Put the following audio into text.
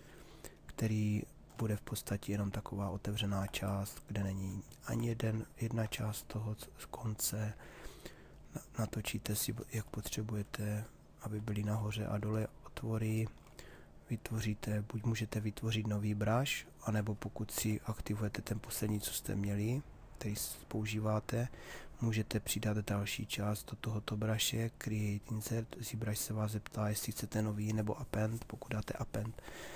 který bude v podstatě jenom taková otevřená část, kde není ani jedna část toho konce. Natočíte si, jak potřebujete, aby byly nahoře a dole otvory. Vytvoříte, buď můžete vytvořit nový brush, anebo pokud si aktivujete ten poslední, co jste měli, který používáte, můžete přidat další část do tohoto brushe, Create Insert. ZBrush se vás zeptá, jestli chcete nový nebo append. Pokud dáte append,